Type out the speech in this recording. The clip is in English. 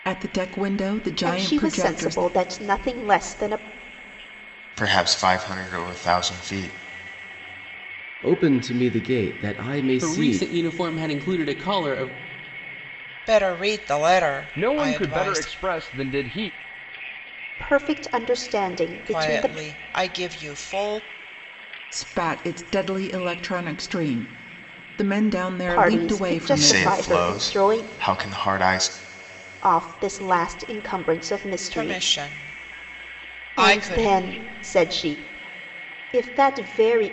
At the deck window, the giant projectors... And she was sensible that's nothing less than a... Perhaps 500 or 1,000 feet. Open to me the gate, that I may see... The recent uniform had included a collar of... Better read the letter. No one could better express than did he. Perfect understanding between Quietly, I give you full... Spat its deadly electronic stream. The men down there leaped away from it. Say it flows. How can hard eyes... off this last encumbrance of mystery. Permission. And then, said she, if that very